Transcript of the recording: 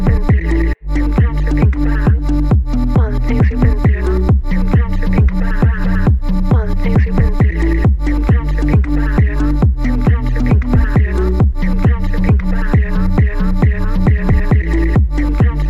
(no speech)